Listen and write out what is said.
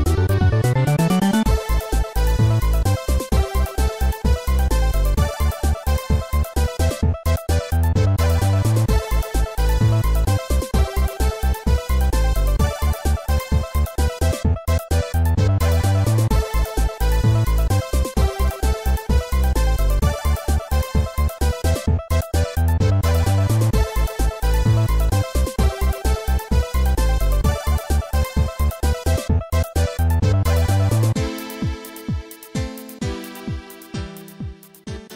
(no speech)